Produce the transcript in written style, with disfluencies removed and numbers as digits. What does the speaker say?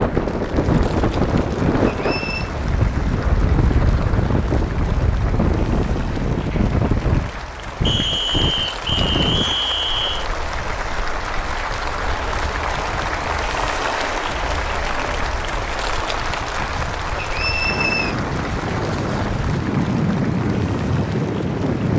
(no speech)